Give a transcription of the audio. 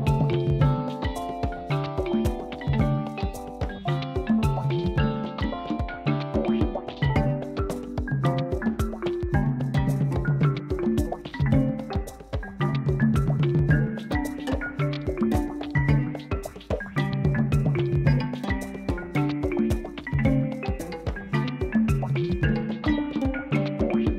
(no speech)